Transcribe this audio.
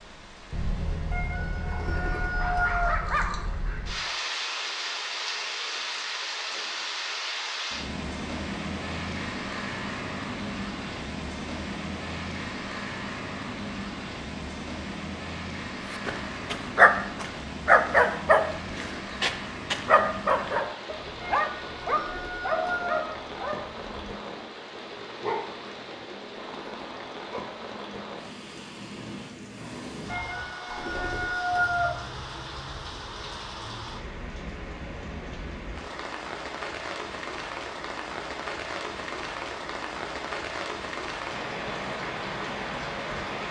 (no speech)